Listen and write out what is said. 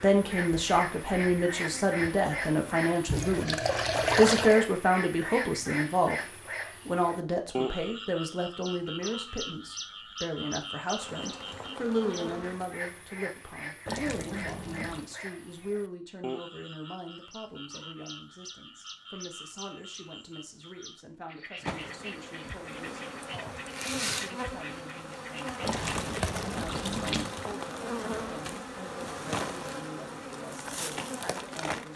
Then came the shock of Henry Mitchell's sudden death and of financial ruin. His affairs were found to be hopelessly involved. When all the debts were paid, there was left only the merest pittance, barely enough for house rent, for Lillian and her mother to live upon. Lillian, walking down the street, was wearily turning over in her mind the problems of her young existence. From Mrs. Saunders, she went to Mrs. Reeves and found a customer as soon as she reported Mrs. Hall.